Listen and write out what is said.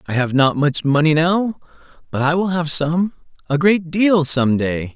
I have not much money now, but I will have some, a great deal someday.